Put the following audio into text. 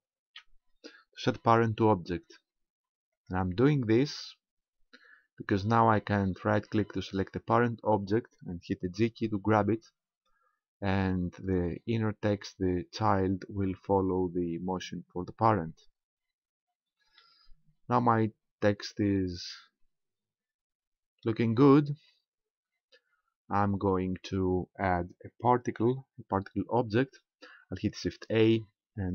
set parent to object. And I'm doing this because now I can right click to select the parent object and hit the G key to grab it, and the inner text, the child, will follow the motion for the parent. Now my text is looking good. I'm going to add a particle object. I'll hit Shift A and